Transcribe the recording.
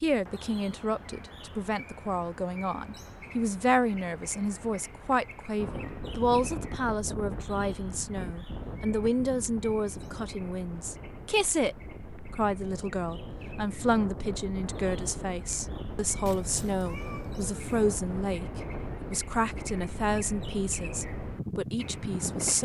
Here the king interrupted to prevent the quarrel going on. He was very nervous and his voice quite quavered. The walls of the palace were of driving snow, and the windows and doors of cutting winds. "Kiss it!" cried the little girl, and flung the pigeon into Gerda's face. This hall of snow was a frozen lake. It was cracked in 1,000 pieces, but each piece was so